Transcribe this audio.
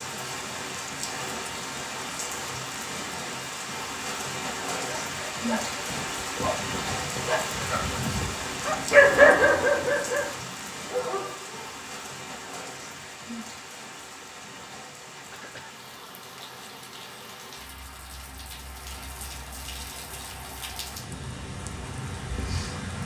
(no speech)